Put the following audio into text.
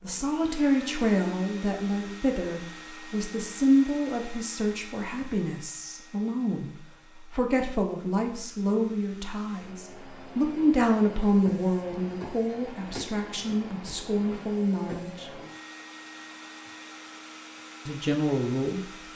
The solitary trail that led thither was the symbol of his search for happiness, alone, forgetful of life's lowlier ties, looking down upon the world in the cold abstraction of scornful knowledge. As a general rule,